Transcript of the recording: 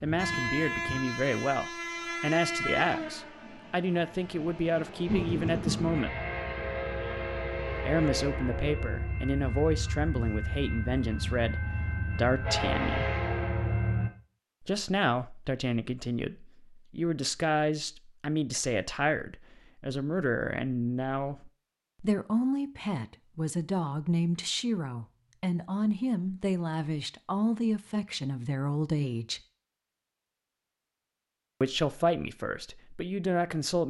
The mask and beard became you very well, and as to the axe, I do not think it would be out of keeping even at this moment." Aramis opened the paper, and in a voice trembling with hate and vengeance read, "D'Artagnan." "Just now," D'Artagnan continued, "you were disguised, I mean to say attired, as a murderer, and now—" Their only pet was a dog named Shiro, and on him they lavished all the affection of their old age. "Which shall fight me first, but you do not consult